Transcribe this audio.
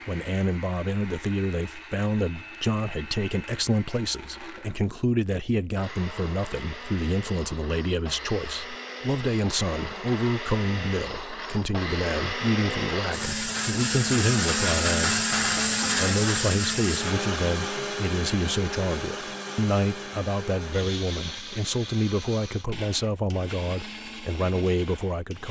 When Ann and Bob entered the theater, they found that John had taken excellent places and concluded that he had got them for nothing through the influence of the lady of his choice. Loveday and Son, Overcombe Mill, continued the man, reading from the wagon. We can see him, replied Ann, and notice by his face which of them it is he is so charged with. Night about that very woman, insulted me before I could put myself on my guard, and ran away before I could